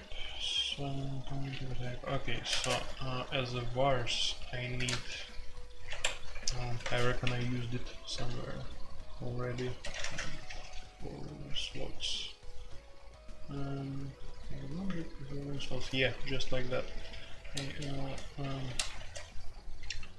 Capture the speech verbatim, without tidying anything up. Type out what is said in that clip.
So don't do that. Okay, so uh, as a vars, I need. Um, I reckon I used it somewhere already. Four slots. Um, slots. Yeah, just like that. I, uh, um,